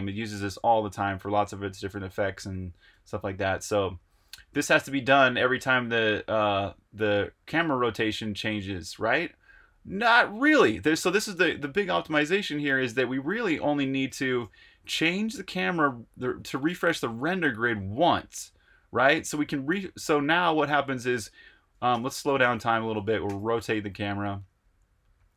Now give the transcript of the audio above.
It uses this all the time for lots of its different effects and stuff like that. So this has to be done every time the camera rotation changes, right? Not really. So this is the big optimization here, is that we really only need to change the camera to refresh the render grid once, right? So we can so now what happens is, let's slow down time a little bit. We'll rotate the camera.